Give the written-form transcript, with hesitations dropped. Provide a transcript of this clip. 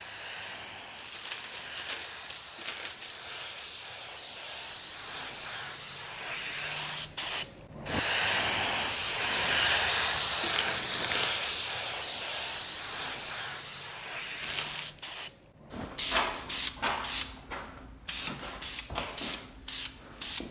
(no speech)